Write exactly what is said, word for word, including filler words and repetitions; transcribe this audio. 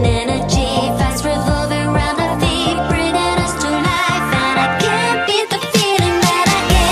(no speech)